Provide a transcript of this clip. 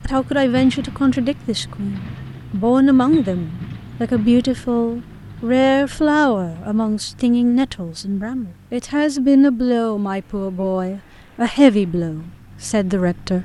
How could I venture to contradict this queen, born among them, like a beautiful, rare flower among stinging nettles and brambles? "It has been a blow, my poor boy, a heavy blow," said the rector.